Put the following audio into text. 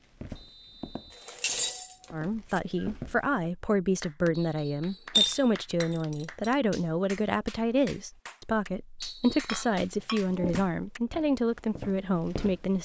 thought he, for I, poor beast of burden that I am, have so much to annoy me that I don't know what a good appetite is. Pocket, and took besides a few under his arm, intending to look them through at home to make the